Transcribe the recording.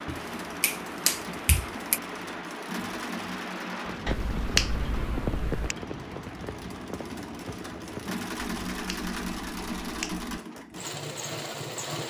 (no speech)